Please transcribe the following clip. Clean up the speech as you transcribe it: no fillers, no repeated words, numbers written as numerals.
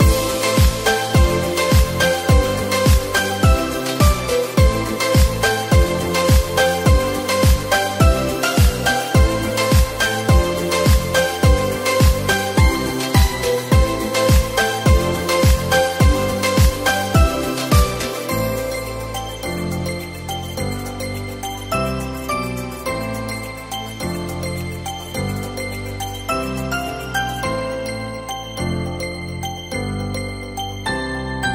(no speech)